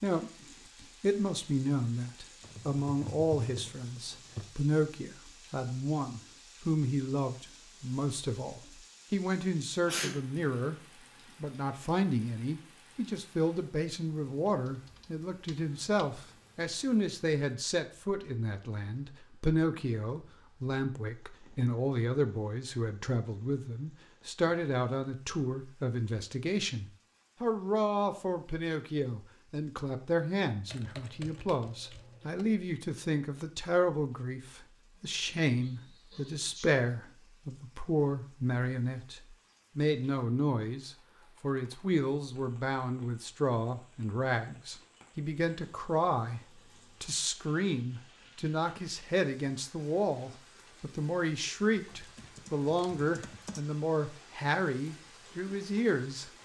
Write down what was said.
Now, it must be known that, among all his friends, Pinocchio had one whom he loved most of all. He went in search of a mirror, but not finding any, he just filled a basin with water and looked at himself. As soon as they had set foot in that land, Pinocchio, Lampwick, and all the other boys who had traveled with them started out on a tour of investigation. Hurrah for Pinocchio! And clapped their hands in hearty applause. I leave you to think of the terrible grief, the shame, the despair of the poor marionette. Made no noise, for its wheels were bound with straw and rags. He began to cry, to scream, to knock his head against the wall. But the more he shrieked, the longer and the more hairy grew his ears.